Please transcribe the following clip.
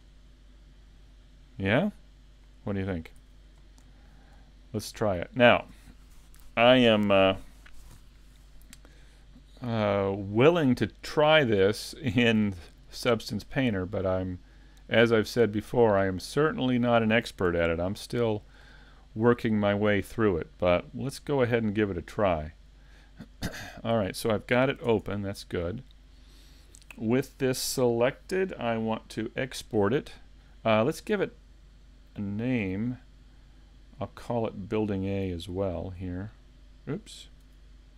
Yeah? What do you think? Let's try it. Now, I am willing to try this in Substance Painter, but as I've said before, I am certainly not an expert at it. I'm still working my way through it, but let's go ahead and give it a try. Alright, so I've got it open. That's good. With this selected, I want to export it. Let's give it a name. I'll call it Building A as well here. Oops.